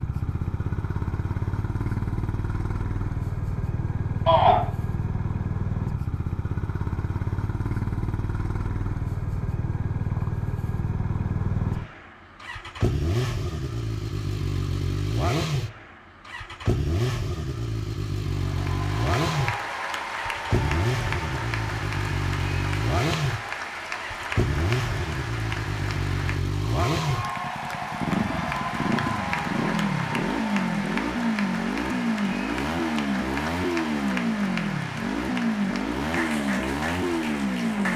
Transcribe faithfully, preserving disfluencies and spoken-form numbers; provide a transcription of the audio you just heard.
(no speech)